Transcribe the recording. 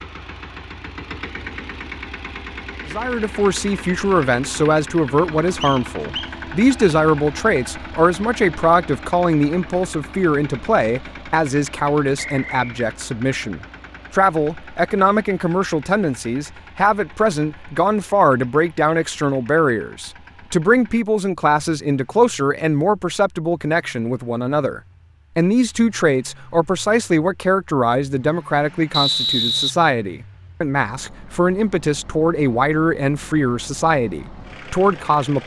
Desire to foresee future events so as to avert what is harmful. These desirable traits are as much a product of calling the impulse of fear into play as is cowardice and abject submission. Travel, economic and commercial tendencies have at present gone far to break down external barriers, to bring peoples and classes into closer and more perceptible connection with one another. And these two traits are precisely what characterize the democratically constituted society. Mask for an impetus toward a wider and freer society, toward cosmopolitan